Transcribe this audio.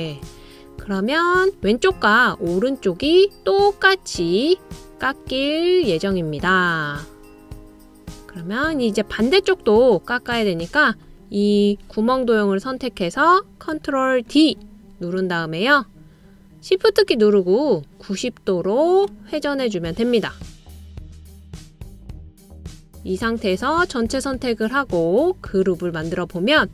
그러면 왼쪽과 오른쪽이 똑같이 깎일 예정입니다. 그러면 이제 반대쪽도 깎아야 되니까 이 구멍 도형을 선택해서 컨트롤 D 누른 다음에요. Shift 키 누르고 90도로 회전해주면 됩니다. 이 상태에서 전체 선택을 하고 그룹을 만들어 보면